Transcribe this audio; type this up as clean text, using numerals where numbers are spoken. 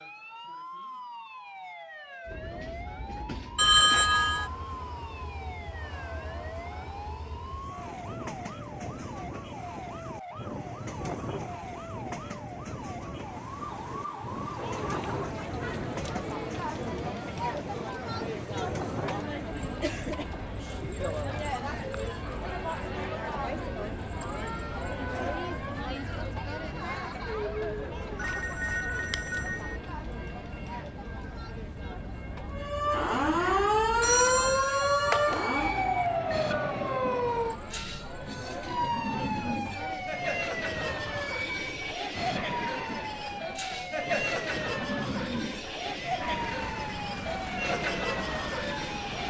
(no speech)